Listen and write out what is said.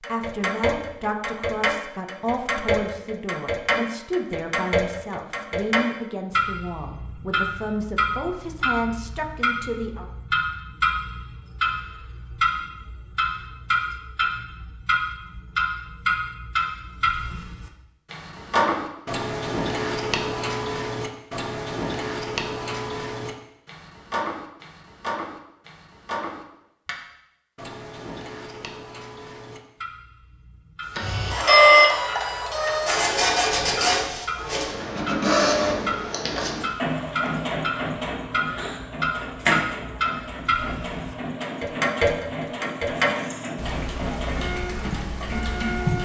After that Dr. Cross got off towards the door, and stood there by himself, leaning against the wall, with the thumbs of both his hands stuck into the